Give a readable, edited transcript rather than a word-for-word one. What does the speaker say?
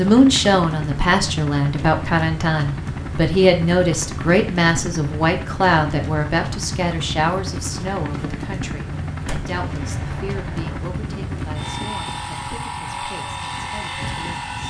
The moon shone on the pasture land about Carentan, but he had noticed great masses of white cloud that were about to scatter showers of snow over the country, and doubtless the fear of being overtaken by a storm had quickened his pace in spite of his weakness.